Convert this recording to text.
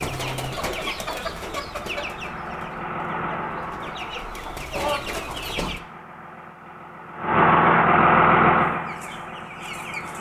(no speech)